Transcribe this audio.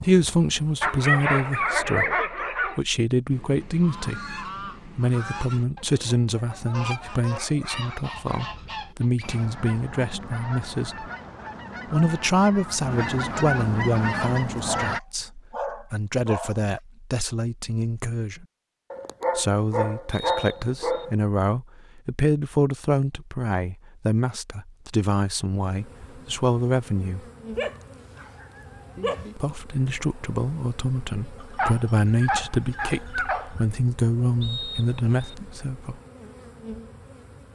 Hugh's function was to preside over history, which he did with great dignity. Many of the prominent citizens of Athens occupying seats on the platform, the meetings being addressed by Messrs. One of a tribe of savages dwelling beyond the Foundry Straits, and dreaded for their desolating incursion. So the tax collectors, in a row, appeared before the throne to pray their master to devise some way to swell the revenue. Oft indestructible automaton, bred by nature to be kicked when things go wrong in the domestic circle.